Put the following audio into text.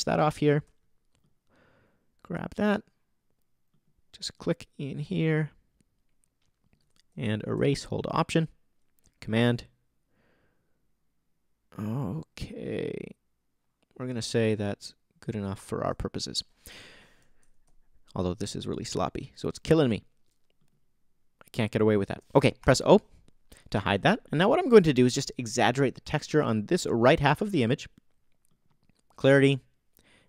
that off here. Grab that. Just click in here and erase, hold Option, Command. Okay. We're going to say that's good enough for our purposes. Although this is really sloppy, so it's killing me. I can't get away with that. Okay, press O to hide that. And now what I'm going to do is just exaggerate the texture on this right half of the image. Clarity,